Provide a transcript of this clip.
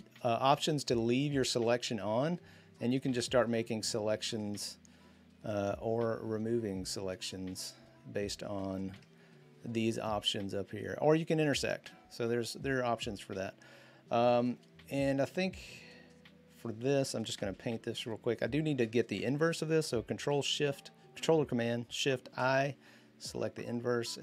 options to leave your selection on, and you can just start making selections or removing selections based on these options up here. Or you can intersect. So there are options for that. And I think for this, I'm just going to paint this real quick. I do need to get the inverse of this, so Control or Command Shift I, select the inverse.